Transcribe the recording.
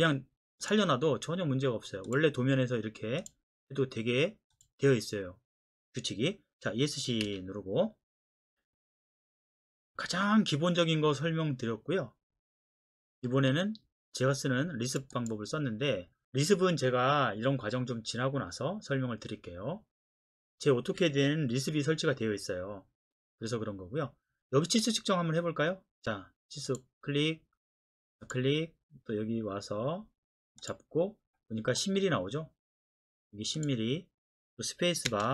그냥 살려놔도 전혀 문제가 없어요. 원래 도면에서 이렇게 해도 되게 되어 있어요. 규칙이. 자, ESC 누르고 가장 기본적인 거 설명드렸고요. 이번에는 제가 쓰는 리습 방법을 썼는데, 리습은 제가 이런 과정 좀 지나고 나서 설명을 드릴게요. 제 오토캐드에는 리습이 설치가 되어 있어요. 그래서 그런 거고요. 여기 치수 측정 한번 해볼까요? 자, 치수 클릭, 또 여기 와서 잡고 보니까 10mm 나오죠. 여기 10mm, 또 스페이스바